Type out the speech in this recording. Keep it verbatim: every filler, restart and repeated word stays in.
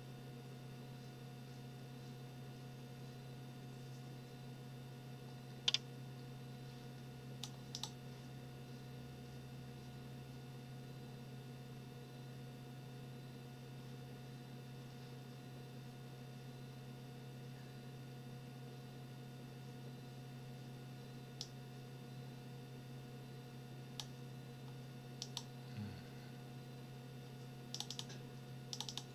(no speech)